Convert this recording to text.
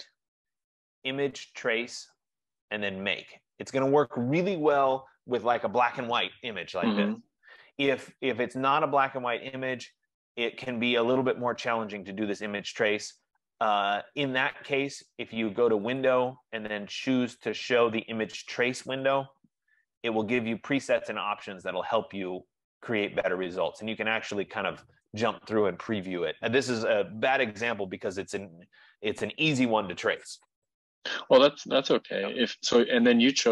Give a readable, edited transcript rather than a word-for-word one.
select image, trace, and then make. It's going to work really well with like a black and white image like this. If it's not a black and white image, it can be a little bit more challenging to do this image trace. In that case, if you go to Window and then choose to show the image trace window, it will give you presets and options that'll help you create better results. And you can actually kind of jump through and preview it. And this is a bad example because it's an easy one to trace. Well, that's okay. And then you chose